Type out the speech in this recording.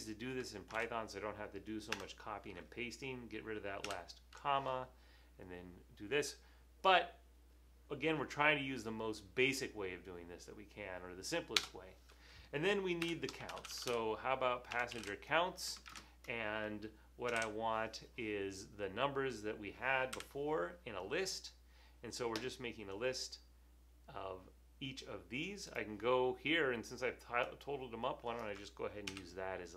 to do this in Python so I don't have to do so much copying and pasting. Get rid of that last comma and then do this. But again, we're trying to use the most basic way of doing this that we can, or the simplest way. And then we need the counts. So how about passenger counts? And what I want is the numbers that we had before in a list. And so we're just making a list of each of these. I can go here, and since I've totaled them up, why don't I just go ahead and use that as